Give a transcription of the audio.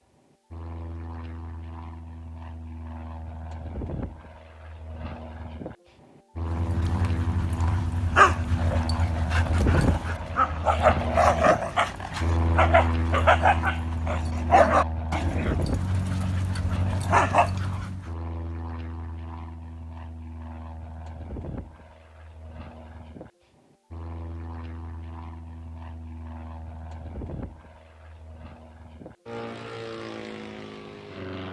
(no speech)